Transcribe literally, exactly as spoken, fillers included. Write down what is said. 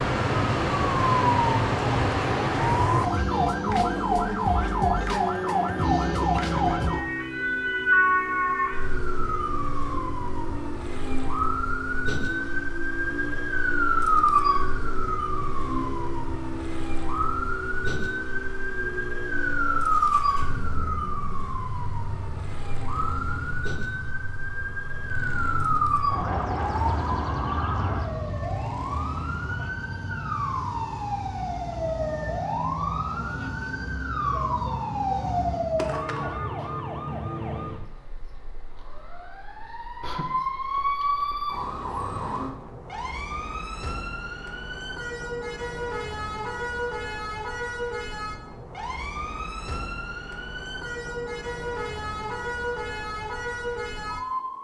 (no speech)